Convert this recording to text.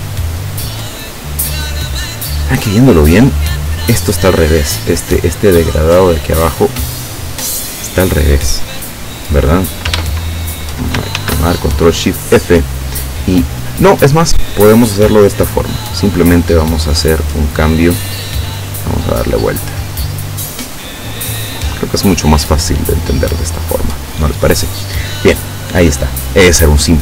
Aquí viéndolo bien, esto está al revés. Este degradado de aquí abajo está al revés, ¿verdad? Vamos a dar Control Shift F y no, es más, podemos hacerlo de esta forma. Simplemente vamos a hacer un cambio. Vamos a darle vuelta. Creo que es mucho más fácil de entender de esta forma, ¿no les parece? Bien, ahí está. Ese era un simple